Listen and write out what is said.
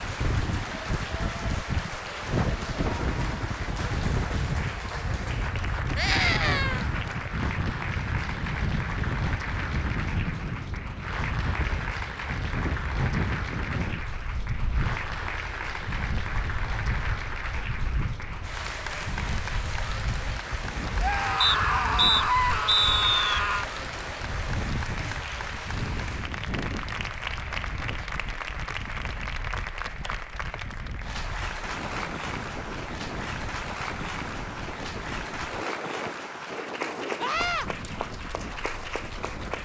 (no speech)